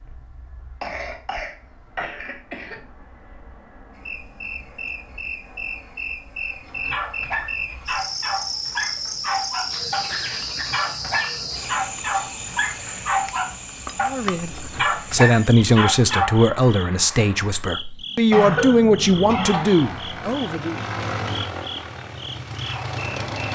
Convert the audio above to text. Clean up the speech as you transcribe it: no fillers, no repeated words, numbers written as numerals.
Orion, said Anthony's younger sister to her elder in a stage whisper. You are doing what you want to do. Over the...